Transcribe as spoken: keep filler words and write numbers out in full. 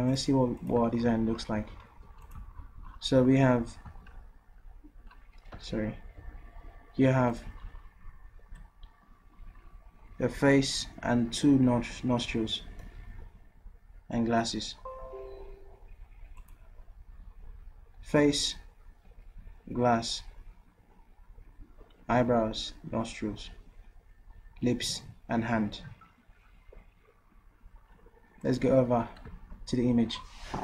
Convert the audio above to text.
Let's see what, what our design looks like. So we have, sorry, you have a face and two nostrils and glasses. Face, glass, eyebrows, nostrils, lips and hand. Let's go over to the image.